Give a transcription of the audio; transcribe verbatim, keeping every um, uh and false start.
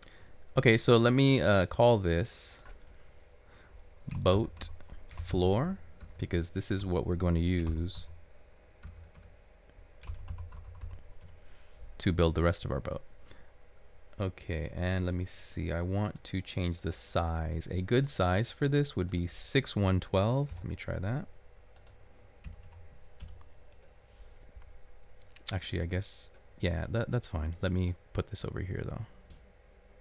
Okay, so let me uh, call this boat floor, because this is what we're going to use to build the rest of our boat. Okay, and let me see, I want to change the size. A good size for this would be six one twelve. Let me try that. Actually, I guess, yeah, that, that's fine. Let me put this over here though.